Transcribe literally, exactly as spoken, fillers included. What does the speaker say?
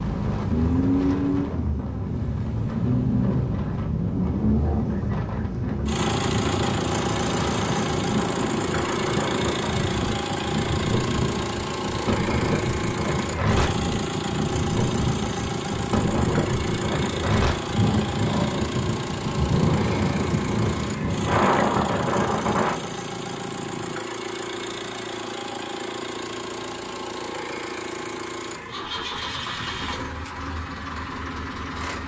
(no speech)